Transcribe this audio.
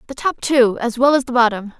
The top two, as well as the bottom.